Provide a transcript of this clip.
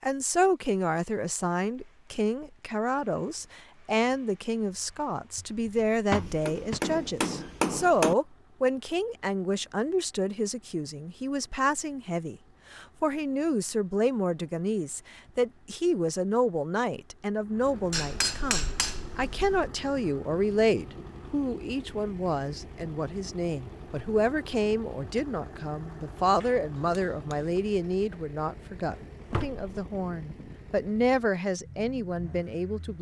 And so King Arthur assigned King Carados and the King of Scots to be there that day as judges. So, when King Anguish understood his accusing, he was passing heavy, for he knew Sir Blamor de Ganys, that he was a noble knight, and of noble knights come. I cannot tell you or relate who each one was and what his name, but whoever came or did not come, the father and mother of my lady in need were not forgotten. Of the horn, but never has anyone been able to